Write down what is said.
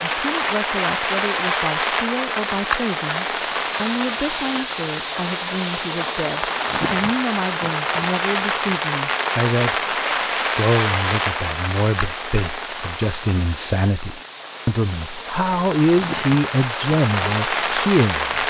I cannot recollect whether it was by steal or by poison, only of this I am sure, I had dreamed he was dead, and you know my dreams never deceive me. I read, "Go and look at that morbid face suggesting insanity. Gentlemen, how is he a general here?"